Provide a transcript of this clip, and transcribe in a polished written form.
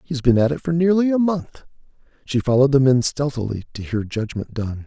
He's been at it for nearly a month. She followed them in stealthily to hear judgment done.